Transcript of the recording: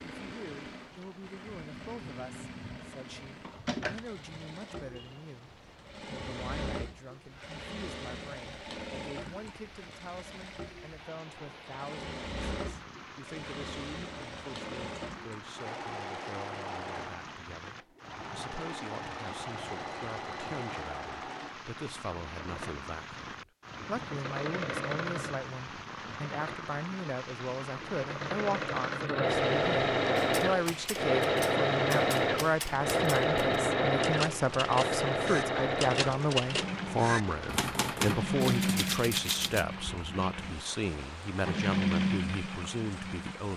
If you do, it will be the ruin of both of us, said she. I know Genie much better than you. The wine I had drunk had confused my brain. I gave one kick to the talisman, and it fell into 1,000 pieces. You think it is so easy for Blade said when they were throwing all the way back together? I suppose you ought to have some sort of clerical tinge about him, but this fellow had nothing of that kind. Luckily, my wound was only a slight one, and after binding it up as well as I could, I walked on for the rest of the day, until I reached a cave where I passed the night in peace, making my supper off some fruits I had gathered on the way. Farm ran, and before he could retrace his steps so as not to be seen, he met a gentleman whom he presumed to be the owner